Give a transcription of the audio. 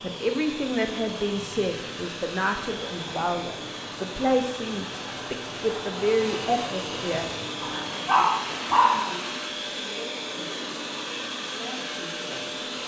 But everything that had been said was benighted and vulgar. The place seemed thick with the very atmosphere.